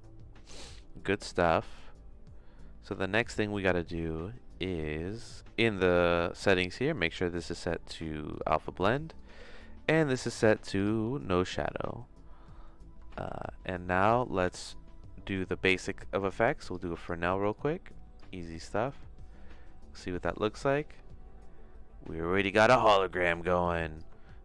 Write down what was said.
Good stuff. So the next thing we got to do is in the settings here, make sure this is set to alpha blend and this is set to no shadow. And now let's do the basic of effects. We'll do a Fresnel real quick. Easy stuff. See what that looks like. We already got a hologram going.